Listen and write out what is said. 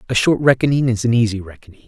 A short reckoning is an easy reckoning.